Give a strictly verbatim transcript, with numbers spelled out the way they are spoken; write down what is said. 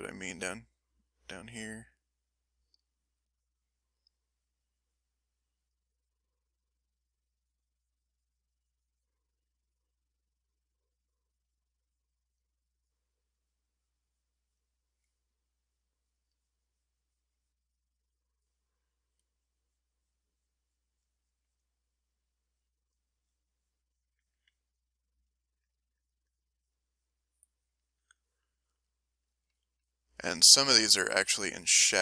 what I mean down down here. And some of these are actually in shadow.